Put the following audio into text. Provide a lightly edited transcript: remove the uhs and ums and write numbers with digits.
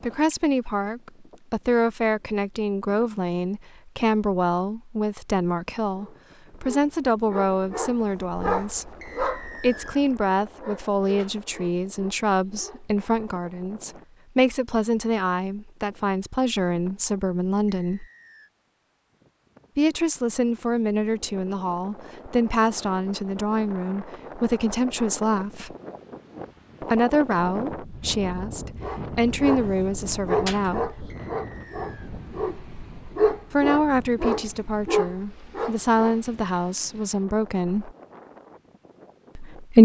The Crespigny Park, a thoroughfare connecting Grove Lane, Camberwell, with Denmark Hill, presents a double row of similar dwellings. Its clean breath, with foliage of trees and shrubs in front gardens, makes it pleasant to the eye that finds pleasure in suburban London. Beatrice listened for a minute or two in the hall, then passed on into the drawing-room with a contemptuous laugh. "Another row?" she asked, entering the room as the servant went out. For an hour after Peachy's departure, the silence of the house was unbroken.